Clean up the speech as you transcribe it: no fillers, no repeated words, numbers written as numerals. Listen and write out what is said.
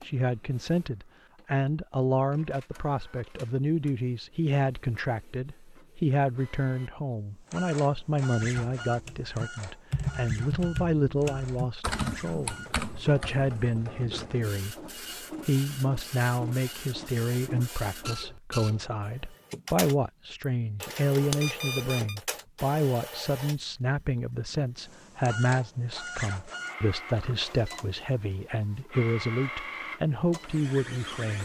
she had consented, and, alarmed at the prospect of the new duties he had contracted, he had returned home. When I lost my money, I got disheartened, and little by little I lost control. Such had been his theory. He must now make his theory and practice coincide. By what strange alienation of the brain, by what sudden snapping of the sense had madness come? Noticed that his step was heavy and irresolute, and hoped he would refrain.